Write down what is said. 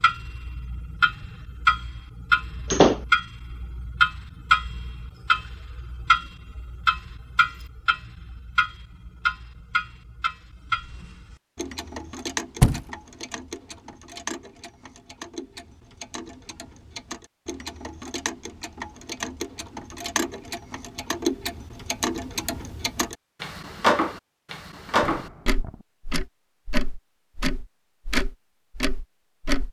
(no speech)